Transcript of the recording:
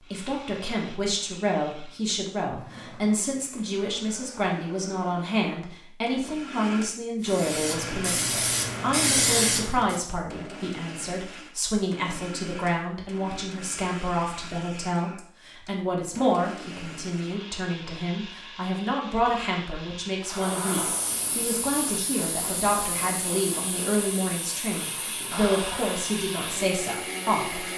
If Dr. Kemp wished to row, he should row, and since the Jewish Mrs. Grundy was not on hand, anything harmlessly enjoyable was permissible. "I am a sort of surprise party," he answered, swinging Ethel to the ground and watching her scamper off to the hotel. "And what is more," he continued, turning to him, "I have not brought a hamper, which makes one of me." He was glad to hear that the doctor had to leave on the early morning's train, though of course he did not say so.